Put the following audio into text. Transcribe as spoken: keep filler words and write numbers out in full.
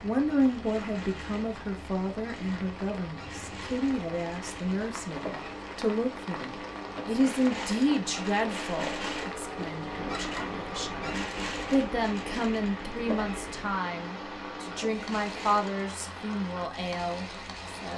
Wondering what had become of her father and her governess, Kitty had asked the nursemaid to look for them. "It is indeed dreadful," exclaimed Gertrude with a shudder. "Bid them come in three months' time to drink my father's funeral ale."